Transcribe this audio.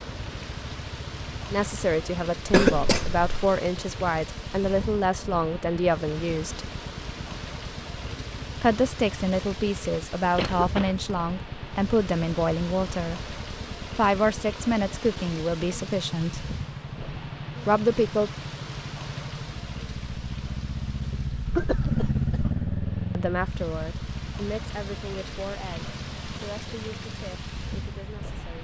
necessary to have a tin box about 4 inches wide and a little less long than the oven used. Cut the sticks in little pieces about 1/2 inch long and put them in boiling water. 5 or 6 minutes cooking will be sufficient. Rub the pickled them afterward. Mix everything with 4 eggs, so as to use the fifth if it is necessary.